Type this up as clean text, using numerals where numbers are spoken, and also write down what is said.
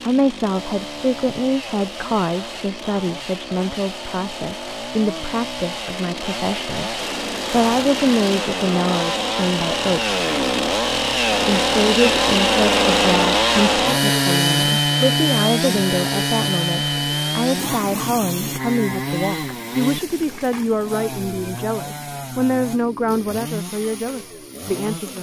I myself had frequently fed cards to study such mental process in the practice of my profession, but I was amazed at the knowledge shown by Oakes. Inflated interest of law and technical manner. Looking out of the window at that moment, I espied Holland coming with the walk. You wish it to be said you are right in being jealous, when there is no ground whatever for your jealousy. The answer